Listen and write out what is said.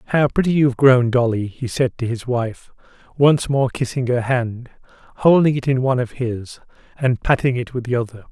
"How pretty you've grown, Dolly," he said to his wife, once more kissing her hand, holding it in one of his, and patting it with the other.